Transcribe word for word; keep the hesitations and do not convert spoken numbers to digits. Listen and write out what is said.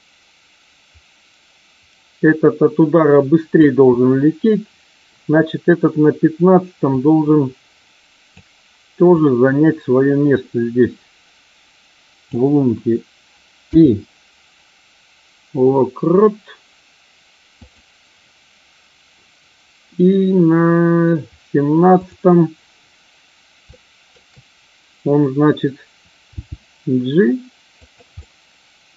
Этот от удара быстрее должен лететь. Значит, этот на пятнадцатом должен тоже занять свое место здесь, в лунке. И локрот. И на семнадцатом он, значит, G.